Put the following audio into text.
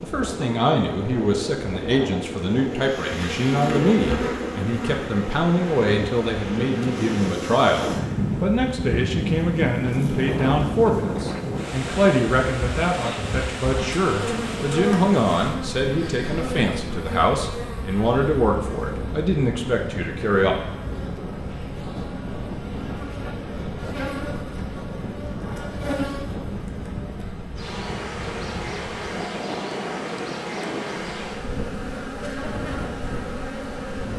First thing I knew, he was sicking the agents for the new typewriting machine onto me, and he kept them pounding away until they had made me give him a trial. But next day she came again and paid down 4 bits, and Clytie reckoned that ought to fetch Bud sure. But Jim hung on, said he'd taken a fancy to the house, and wanted to work for it. I didn't expect you to carry on.